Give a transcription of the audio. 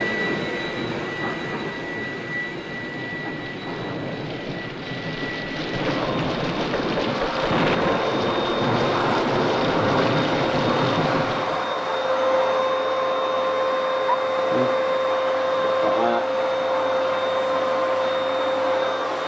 Saka